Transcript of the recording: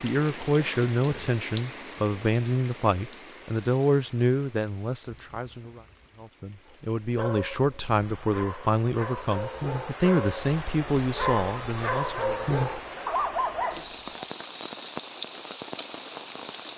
The Iroquois showed no intention of abandoning the fight, and the Delawares knew that unless their tribesmen arrived to help them, it would be only a short time before they were finally overcome. If they are the same people you saw, then they must